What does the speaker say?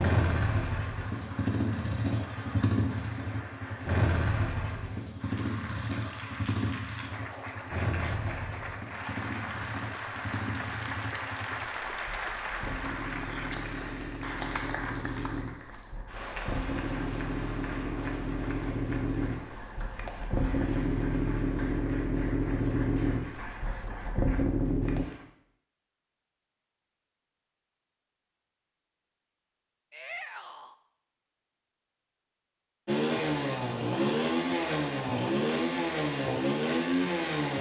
(no speech)